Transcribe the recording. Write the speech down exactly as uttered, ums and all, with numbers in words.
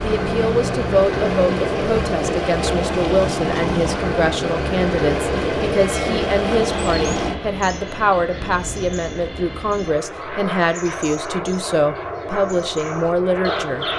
The appeal was to vote a vote of protest against Mister Wilson and his congressional candidates because he and his party had had the power to pass the amendment through Congress and had refused to do so, publishing more literature